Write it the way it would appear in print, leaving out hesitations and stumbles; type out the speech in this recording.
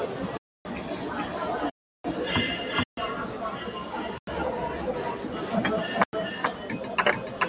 (no speech)